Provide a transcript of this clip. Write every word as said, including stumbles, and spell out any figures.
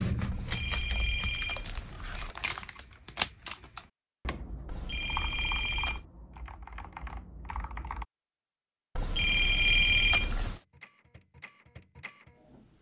(no speech)